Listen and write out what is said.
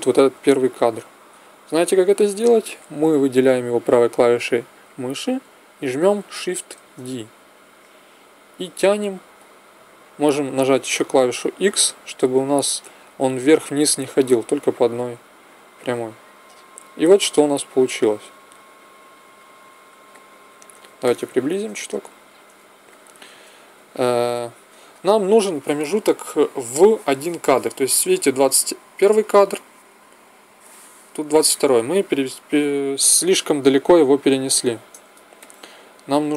Вот этот первый кадр. Знаете, как это сделать? Мы выделяем его правой клавишей мыши и жмем Shift-D. И тянем. Можем нажать еще клавишу X, чтобы у нас он вверх-вниз не ходил, только по одной прямой. И вот что у нас получилось. Давайте приблизим чуток. Нам нужен промежуток в один кадр. То есть, видите, 21 кадр, тут 22. Мы слишком далеко его перенесли. Нам нужно